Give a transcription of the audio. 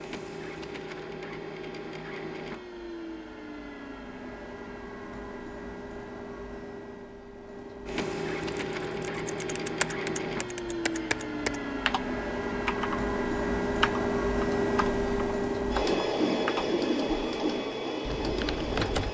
(no speech)